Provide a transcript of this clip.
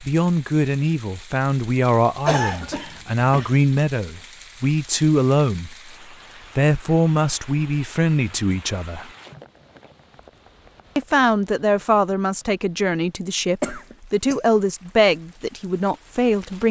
Beyond good and evil found we are our island and our green meadow, we two alone. Therefore must we be friendly to each other. They found that their father must take a journey to the ship. The two eldest begged that he would not fail to bring